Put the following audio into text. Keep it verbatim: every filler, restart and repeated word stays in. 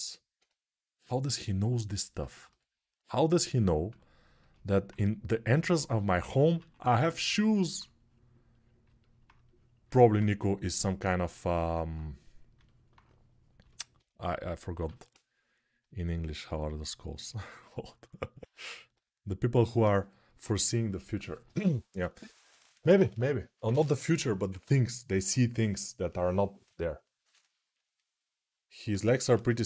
How does he know this stuff? How does he know that in the entrance of my home I have shoes? Probably Nico is some kind of um I, I forgot in English how are those calls. The people who are foreseeing the future. Yeah, maybe maybe or not the future but the things, they see things that are not there. His legs are pretty